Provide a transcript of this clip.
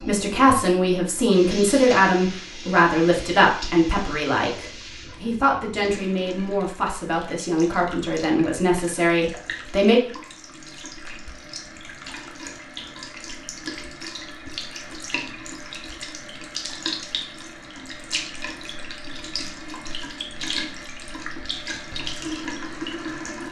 Mr. Casson, we have seen, considered Adam rather lifted up and peppery-like. He thought the gentry made more fuss about this young carpenter than was necessary. They made...